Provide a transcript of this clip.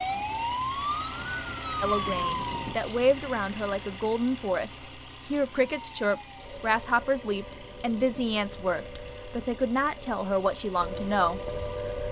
yellow grain that waved around her like a golden forest. Here crickets chirped, grasshoppers leaped, and busy ants worked, but they could not tell her what she longed to know.